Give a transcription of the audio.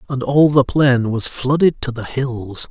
and all the plain was flooded to the hills.